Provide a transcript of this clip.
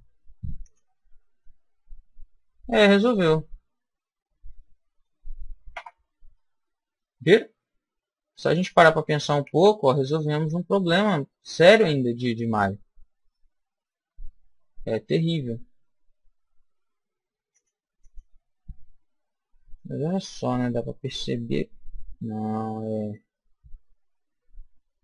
É, resolveu. Viram? Se a gente parar para pensar um pouco, ó, resolvemos um problema sério ainda de malha. É terrível. Mas olha só, né? Dá para perceber. Não, é...